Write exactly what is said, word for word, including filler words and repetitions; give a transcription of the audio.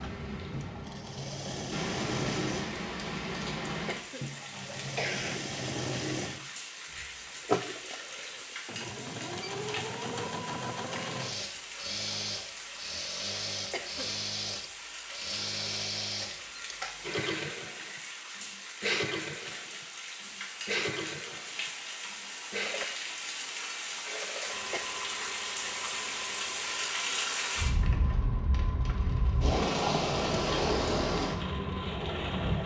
(no speech)